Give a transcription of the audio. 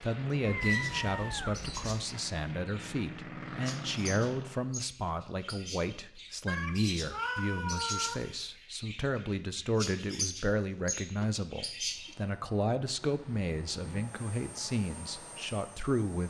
Suddenly a dim shadow swept across the sand at her feet, and she arrowed from the spot like a white, slim meteor. View of Mercer's face, so terribly distorted it was barely recognizable. Then a kaleidoscope maze of inchoate scenes shot through with